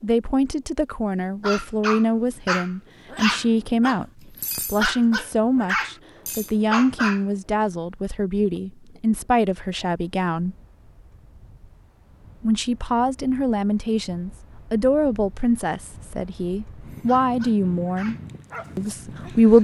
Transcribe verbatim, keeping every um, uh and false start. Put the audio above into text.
They pointed to the corner where Florina was hidden, and she came out, blushing so much that the young king was dazzled with her beauty, in spite of her shabby gown. When she paused in her lamentations, "Adorable princess," said he, "why do you mourn? We will